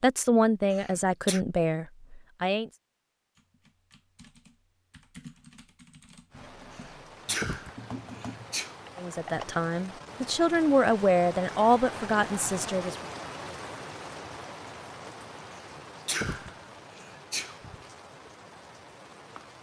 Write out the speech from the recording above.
That's the one thing as I couldn't bear. I ain't... things at that time. The children were aware that an all but forgotten sister was...